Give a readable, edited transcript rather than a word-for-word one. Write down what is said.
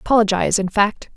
apologize, in fact.